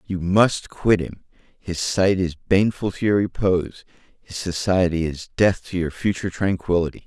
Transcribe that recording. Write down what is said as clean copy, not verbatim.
You must quit him. His sight is baneful to your repose. His society is death to your future tranquility.